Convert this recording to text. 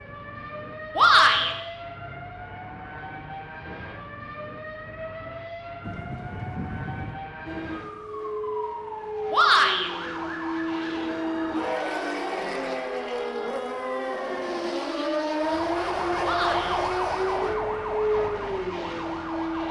Why?